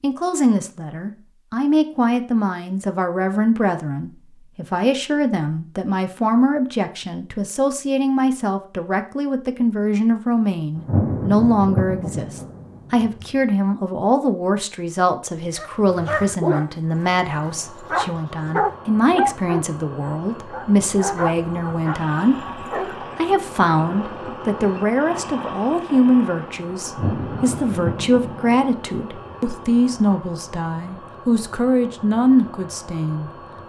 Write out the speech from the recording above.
In closing this letter, I may quiet the minds of our reverend brethren if I assure them that my former objection to associating myself directly with the conversion of Romain no longer exists. I have cured him of all the worst results of his cruel imprisonment in the madhouse, she went on. In my experience of the world, Mrs. Wagner went on, I have found that the rarest of all human virtues is the virtue of gratitude. Both these nobles die, whose courage none could stain.